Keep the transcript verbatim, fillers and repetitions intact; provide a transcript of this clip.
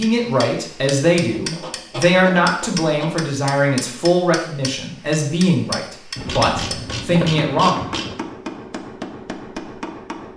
it right as they do, they are not to blame for desiring its full recognition as being right, but thinking it wrong.